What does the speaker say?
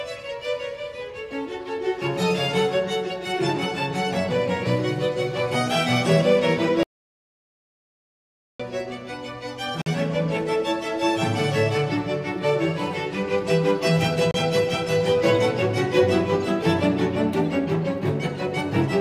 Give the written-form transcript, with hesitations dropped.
(no speech)